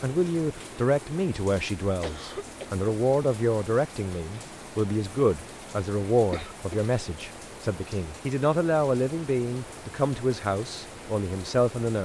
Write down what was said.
And will you direct me to where she dwells? And the reward of your directing me will be as good as the reward of your message, said the king. He did not allow a living being to come to his house, only himself and the nurse.